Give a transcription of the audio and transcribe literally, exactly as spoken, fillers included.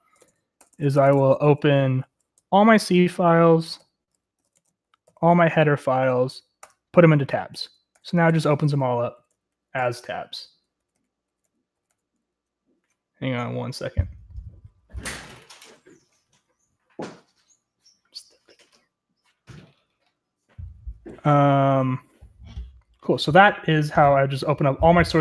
is I will open all my C files, all my header files, put them into tabs. So now it just opens them all up as tabs. Hang on one second. Um, cool. So that is how I just open up all my source